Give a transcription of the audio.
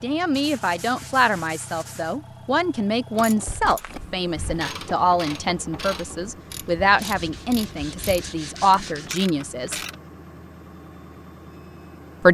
Damn me if I don't flatter myself, though. One can make oneself famous enough to all intents and purposes without having anything to say to these author geniuses.